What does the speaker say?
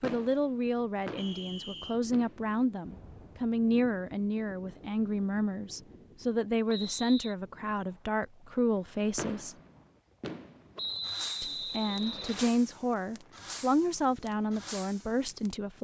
for the little real red Indians were closing up round them, coming nearer and nearer with angry murmurs, so that they were the center of a crowd of dark, cruel faces. And, to Jane's horror, flung herself down on the floor and burst into a